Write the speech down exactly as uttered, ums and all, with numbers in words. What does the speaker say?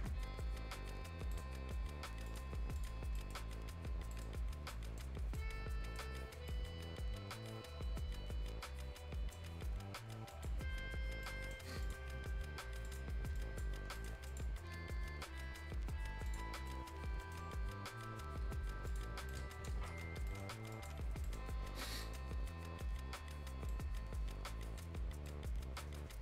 (no speech)